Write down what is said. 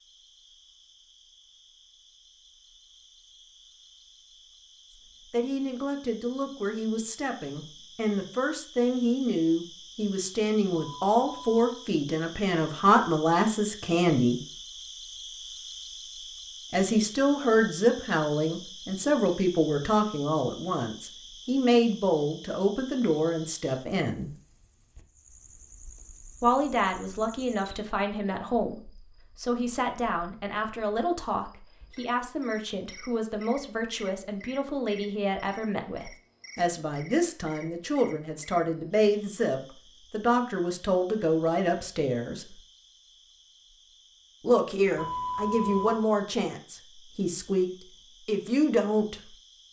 that he neglected to look where he was stepping, and the first thing he knew he was standing with all 4 feet in a pan of hot molasses candy. As he still heard Zip howling, and several people were talking all at once, he made bold to open the door and step in. Wally Dad was lucky enough to find him at home, so he sat down, and after a little talk, he asked the merchant who was the most virtuous and beautiful lady he had ever met with. As by this time the children had started to bathe Zip, the doctor was told to go right upstairs. "Look here, I give you one more chance," he squeaked. "If you don't..."